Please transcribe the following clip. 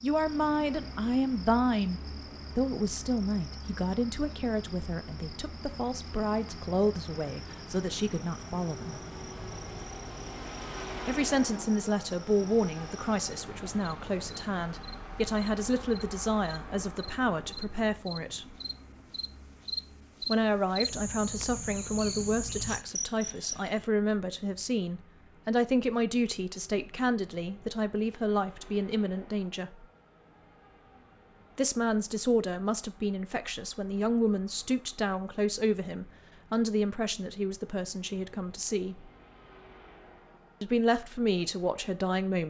You are mine, and I am thine. Though it was still night, he got into a carriage with her, and they took the false bride's clothes away, so that she could not follow them. Every sentence in this letter bore warning of the crisis which was now close at hand, yet I had as little of the desire as of the power to prepare for it. When I arrived, I found her suffering from one of the worst attacks of typhus I ever remember to have seen, and I think it my duty to state candidly that I believe her life to be in imminent danger. This man's disorder must have been infectious when the young woman stooped down close over him, under the impression that he was the person she had come to see. It had been left for me to watch her dying moments.